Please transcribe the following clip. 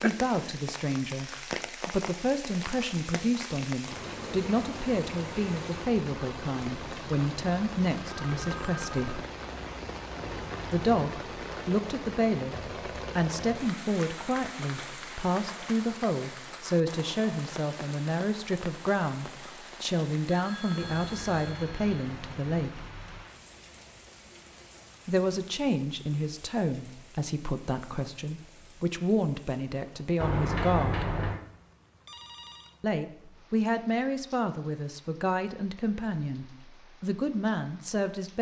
He bowed to the stranger, but the first impression produced on him did not appear to have been of the favourable kind when he turned next to Mrs. Presty. The dog looked at the bailiff, and, stepping forward quietly, passed through the hole so as to show himself on the narrow strip of ground shelving down from the outer side of the paling to the lake. There was a change in his tone as he put that question which warned Bennydeck to be on his guard. Late, we had Mary's father with us for guide and companion. The good man served as